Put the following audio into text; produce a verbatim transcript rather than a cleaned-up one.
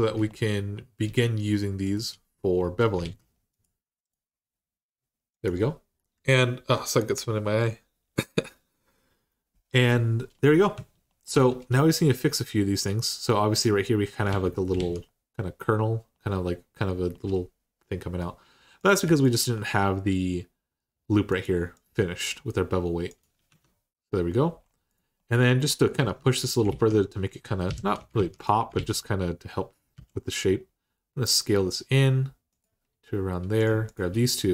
so that we can begin using these for beveling. There we go. And, oh, so I got something in my eye. And there we go. So now we just need to fix a few of these things. So obviously right here, we kind of have like a little kind of kernel, kind of like kind of a little thing coming out. But that's because we just didn't have the loop right here finished with our bevel weight. So there we go. And then just to kind of push this a little further to make it kind of not really pop, but just kind of to help with the shape, I'm going to scale this in to around there, grab these two.